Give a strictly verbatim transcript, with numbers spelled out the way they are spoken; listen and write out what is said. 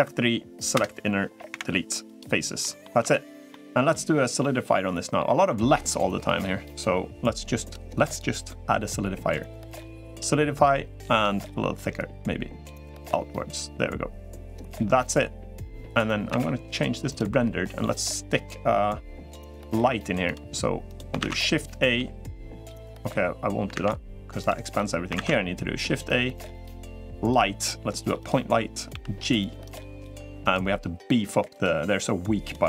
F three, select inner, delete faces. That's it. And let's do a solidifier on this now. A lot of let's all the time here. So let's just let's just add a solidifier. Solidify and a little thicker, maybe outwards. There we go. That's it. And then I'm going to change this to rendered, and let's stick uh, light in here. So I'll do Shift A. Okay, I won't do that because that expands everything. Here I need to do Shift A, light. Let's do a point light G, and we have to beef up the. They're so weak by